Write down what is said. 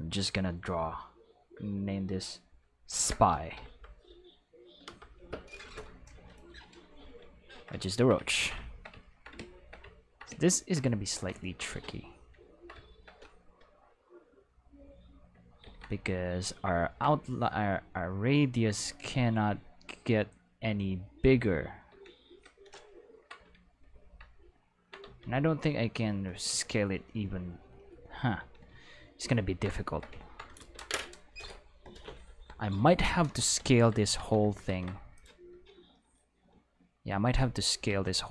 I'm just gonna name this Spy, which is the roach. So this is gonna be slightly tricky because our radius cannot get any bigger, and I don't think I can scale it even. It's gonna be difficult. I might have to scale this whole thing. Yeah, I might have to scale this whole